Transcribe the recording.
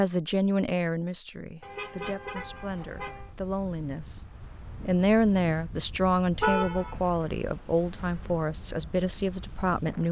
has the genuine air and mystery, the depth and splendor, the loneliness, and there the strong, untamable quality of old time forests as Bittacy of the department knew